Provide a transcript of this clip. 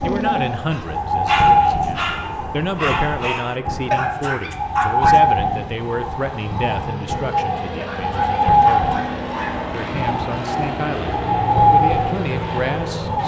They were not in hundreds, as police suggested, their number apparently not exceeding 40, so it was evident that they were threatening death and destruction to the invaders of their territory. Their camps on Snake Island, where they had plenty of grass,